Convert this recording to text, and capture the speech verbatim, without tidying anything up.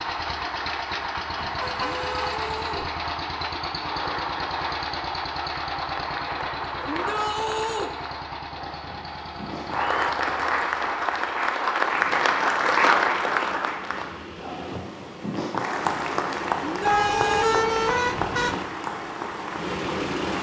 (no speech)